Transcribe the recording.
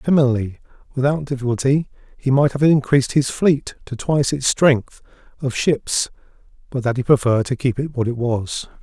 Similarly, without difficulty, he might have increased his fleet to twice its strength of ships, but that he preferred to keep it what it was.